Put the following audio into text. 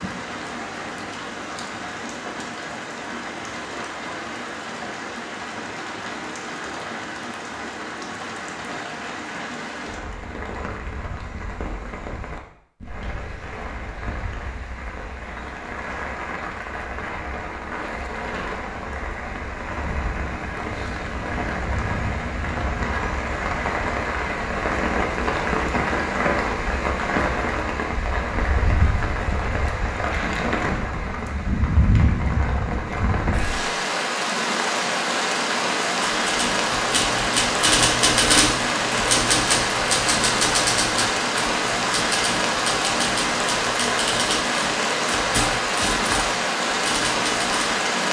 (no speech)